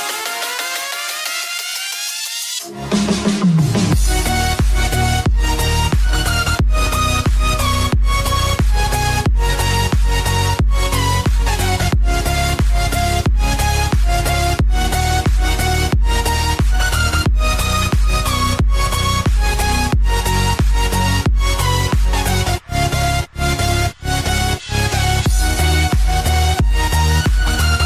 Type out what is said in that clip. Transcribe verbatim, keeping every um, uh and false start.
(no speech)